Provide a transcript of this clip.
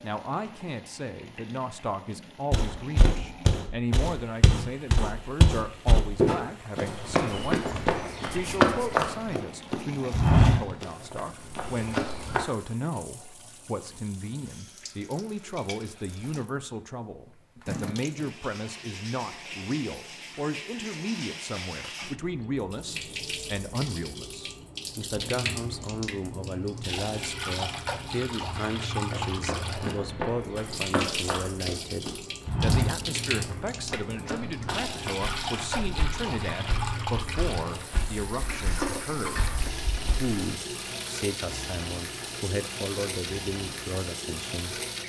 Now I can't say that nostoc is always greenish, any more than I can say that blackbirds are always black, having seen a white one. We shall quote a scientist who knew of colored nostoc, when so to know what's convenient. The only trouble is the universal trouble, that the major premise is not real, or is intermediate somewhere between realness and unrealness. Mr. Graham's own room overlooked a large square filled with ancient trees and was both well furnished and well lighted. That the atmospheric effects that have been attributed to Krakatoa were seen in Trinidad before the eruption occurred. Fools, said Simon, who had followed the rhythmic crowd ascension.